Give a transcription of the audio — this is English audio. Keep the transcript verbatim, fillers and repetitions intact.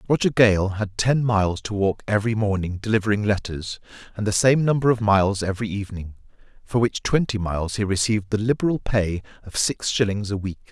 Roger Gale had ten miles to walk every morning delivering letters, and the same number of miles every evening, for which twenty miles he received the liberal pay of six shillings a week.